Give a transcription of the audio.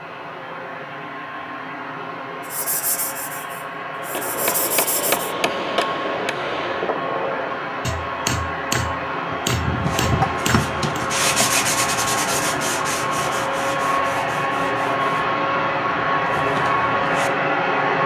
(no speech)